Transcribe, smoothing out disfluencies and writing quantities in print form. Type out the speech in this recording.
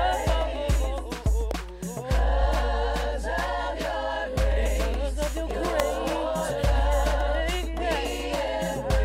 (no speech)